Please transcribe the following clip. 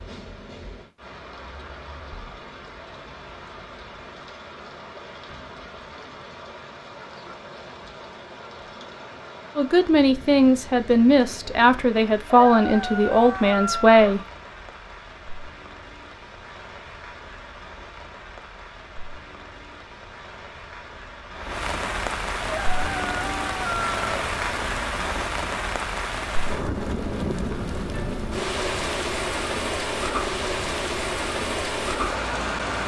A good many things had been missed after they had fallen into the old man's way.